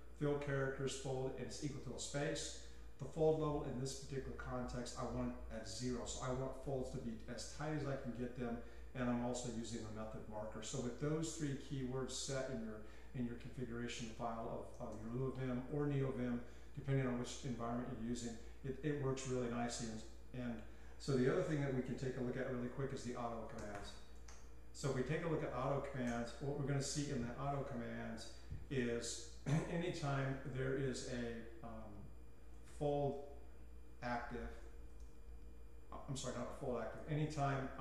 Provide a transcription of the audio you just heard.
fill characters, fold, and it's equal to a space. The fold level in this particular context, I want it at 0. So I want folds to be as tight as I can get them, and I'm also using a method marker. So with those 3 keywords set in your configuration file of your LuaVim or NeoVim, depending on which environment you're using, it works really nicely. And so the other thing that we can take a look at really quick is the auto commands. So if we take a look at auto commands, what we're going to see in the auto commands is anytime there is a fold active, I'm sorry, not a fold active, anytime